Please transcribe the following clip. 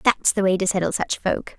That's the way to settle such folk.